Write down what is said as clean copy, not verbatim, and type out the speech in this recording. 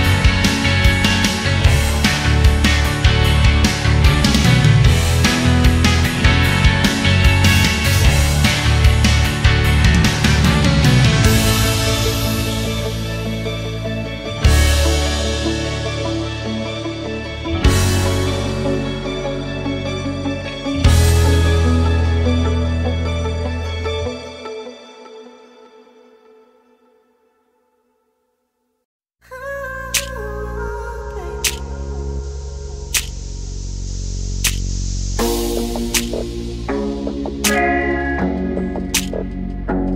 (no speech)